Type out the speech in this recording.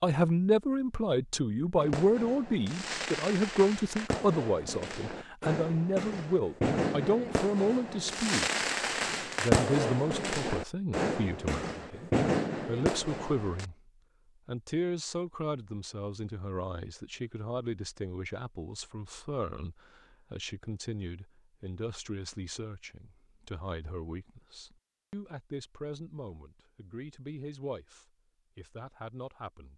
I have never implied to you by word or deed that I have grown to think otherwise of him, and I never will. I don't for a moment dispute that it is the most proper thing for you to marry him. Her lips were quivering, and tears so crowded themselves into her eyes that she could hardly distinguish apples from fern as she continued industriously searching to hide her weakness. You at this present moment agree to be his wife. If that had not happened,